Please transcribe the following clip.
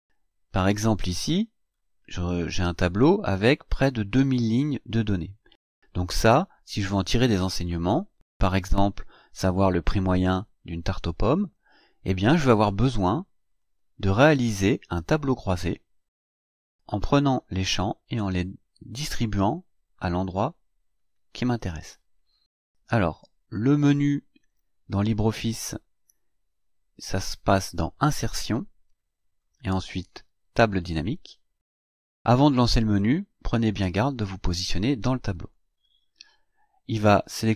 Par exemple ici, j'ai un tableau avec près de 2000 lignes de données. Donc ça, si je veux en tirer des enseignements, par exemple savoir le prix moyen d'une tarte aux pommes, eh bien je vais avoir besoin de réaliser un tableau croisé en prenant les champs et en les distribuant à l'endroit qui m'intéresse. Alors, le menu dans LibreOffice, ça se passe dans Insertion et ensuite Table dynamique. Avant de lancer le menu, prenez bien garde de vous positionner dans le tableau. Il va sélectionner